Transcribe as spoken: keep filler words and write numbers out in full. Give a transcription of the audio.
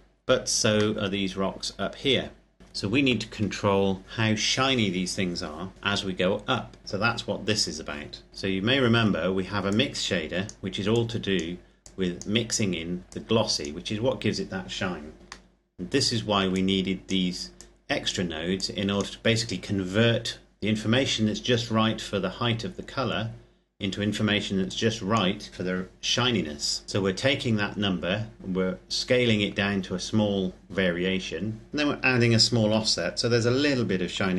but so are these rocks up here. So we need to control how shiny these things are as we go up. So that's what this is about. So you may remember we have a mix shader, which is all to do with mixing in the glossy, which is what gives it that shine. And this is why we needed these extra nodes in order to basically convert the information that's just right for the height of the color into information that's just right for the shininess. So we're taking that number, we're scaling it down to a small variation, and then we're adding a small offset, so there's a little bit of shiny